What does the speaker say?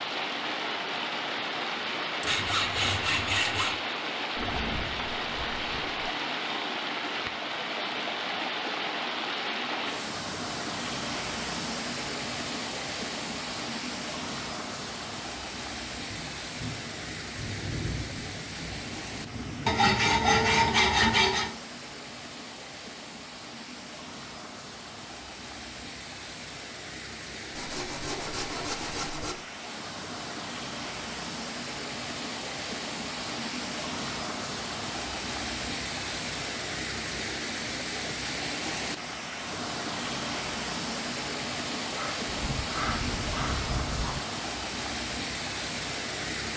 (no speech)